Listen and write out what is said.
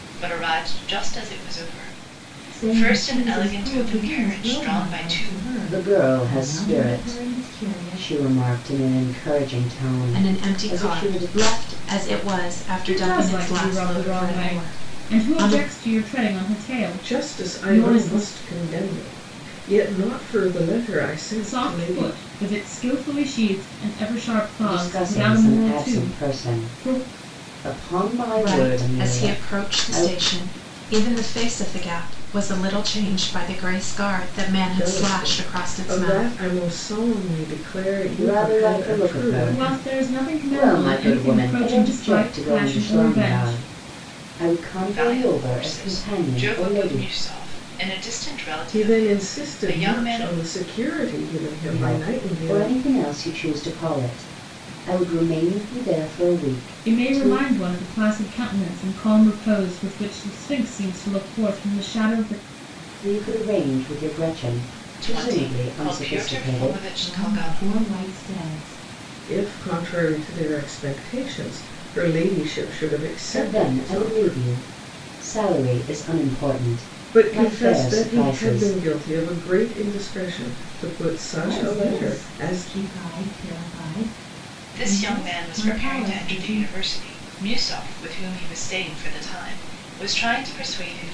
but arrived just as it was over. First an elegant open carriage drawn by 2. The girl has spirit, she remarked in an encouraging tone. And an empty car, left as it was after dumping its last load of ore. And who objects to your treading on her tail? Justice, I must condemn you. Yet not for the letter I sent. Soft foot, with its skillfully sheathed and ever-sharp claws, without a moral too. Upon my word, Amelia, as he approached the station, even the face of the Gap was a little changed by the gray scar that man had slashed across its mouth. That I most solemnly declare you rather like the look of her. Whilst there is nothing commendable in anything approaching to spite, passion, or revenge. I would convoy over as companion or lady. And a distant relative. He then insisted on the security given him by Nightingale. Or anything else you choose to call it. I would remain with you there for a week. It may remind one of the placid countenance and calm repose with which the Sphinx seems to look forth from the shadow of the... So you could arrange with your Gretchen, presumably unsophisticated. If, contrary to their expectations, her ladyship should have accepted. But then I would leave you. Salary is unimportant. But confessed that he had been guilty of a great indiscretion to put such a letter as he terrified. This young man was preparing to enter the university. Musoff, with whom he was staying for the time, was trying to persuade him